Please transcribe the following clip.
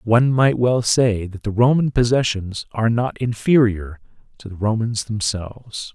One might well say that the Roman possessions are not inferior to the Romans themselves.